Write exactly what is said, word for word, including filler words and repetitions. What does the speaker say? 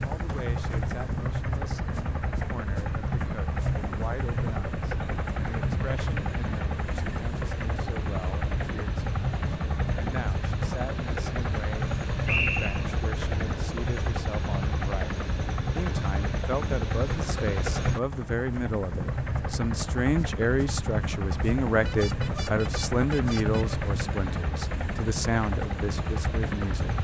All the way she had sat motionless in a corner of the coach, with wide open eyes, and the expression in them which the Countess knew so well, and feared so much. And now she sat in the same way on the bench where she had seated herself on the bridle. Meantime he felt that above his face, above the very middle of it, some strange airy structure was being erected out of slender needles or splinters, to the sound of this whispered music.